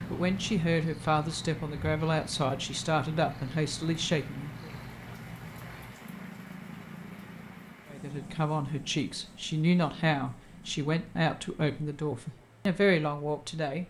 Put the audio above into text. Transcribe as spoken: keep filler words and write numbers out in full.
But when she heard her father's step on the gravel outside, she started up and hastily shaking him that had come on her cheeks. She knew not how. She went out to open the door for him. A very long walk today.